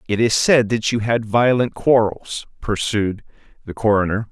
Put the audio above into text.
"It is said that you had violent quarrels," pursued the coroner.